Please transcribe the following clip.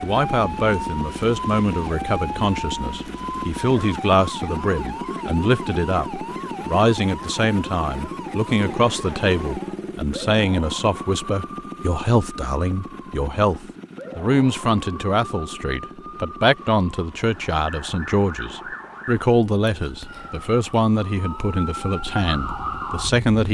To wipe out both in the first moment of recovered consciousness, he filled his glass to the brim and lifted it up, rising at the same time, looking across the table and saying in a soft whisper, "Your health, darling, your health." The rooms fronted to Athol Street, but backed on to the churchyard of St. George's. Recalled the letters, the first one that he had put into Philip's hand, the second that he